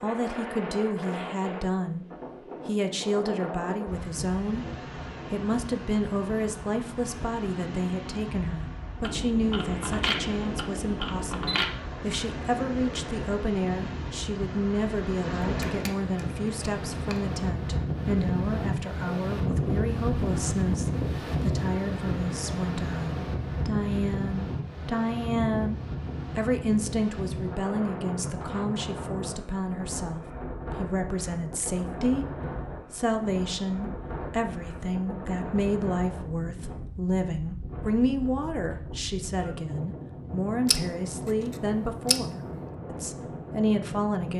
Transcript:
All that he could do, he had done. He had shielded her body with his own. It must have been over his lifeless body that they had taken her, but she knew that such a chance was impossible. If she ever reached the open air, she would never be allowed to get more than a few steps from the tent. And hour after hour, with weary hopelessness, the tired voice went on. Diane, Diane. Every instinct was rebelling against the calm she forced upon herself. He represented safety, salvation, everything that made life worth living. Bring me water, she said again, more imperiously than before. And he had fallen again.